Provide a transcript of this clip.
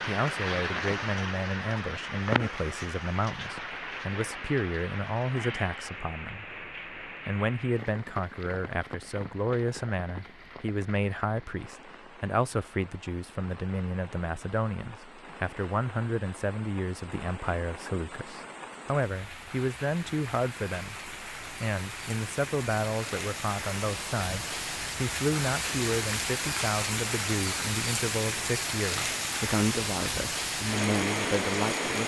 He also laid a great many men in ambush in many places of the mountains, and was superior in all his attacks upon them. And when he had been conqueror after so glorious a manner, he was made high priest, and also freed the Jews from the dominion of the Macedonians, after 170 years of the empire of Seleucus. However, he was then too hard for them, and, in the several battles that were fought on both sides, he slew not fewer than 50,000 of the Jews in the interval of 6 years. The guns of Argus, and the men of the delightful